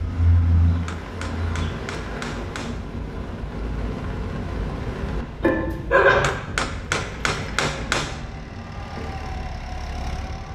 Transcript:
(no speech)